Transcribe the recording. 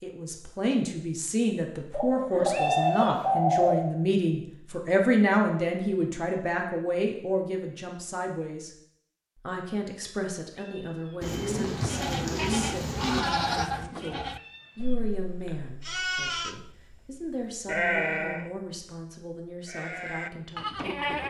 It was plain to be seen that the poor horse was not enjoying the meeting, for every now and then he would try to back away or give a jump sideways. I can't express it any other way except to say that I was sick. You're a young man, said she. Isn't there someone more responsible than yourself that I can talk to?